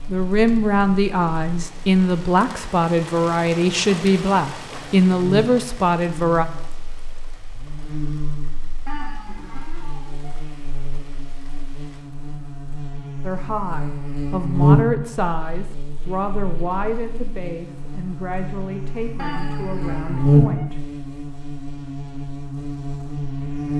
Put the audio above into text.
The rim round the eyes in the black spotted variety should be black. In the liver spotted variety, they're high, of moderate size, rather wide at the base and gradually tapering to a round point.